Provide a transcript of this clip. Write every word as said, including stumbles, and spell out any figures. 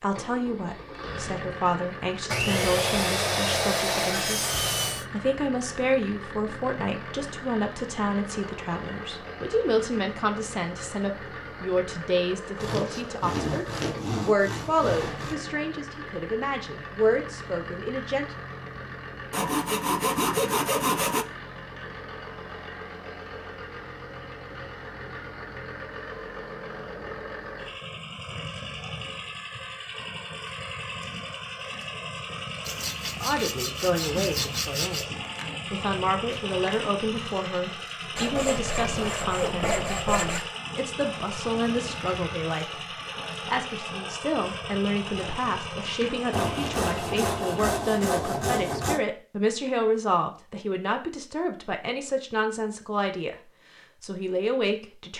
"I'll tell you what," said her father, anxious to indulge her in this fresh subject of interest. "I think I must spare you for a fortnight, just to run up to town and see the travellers." "Would you Milton men condescend to send up your to-day's difficulty to Oxford?" Words followed, the strangest he could have imagined. Words spoken in a gentle... audibly going away from Soleil. They found Margaret with a letter open before her, eagerly discussing its contents with her father. It's the bustle and the struggle they like. As for sitting still and learning from the past, or shaping out the future by faithful work done in a prophetic spirit, but Mister Hale resolved that he would not be disturbed by any such nonsensical idea. So he lay awake, determined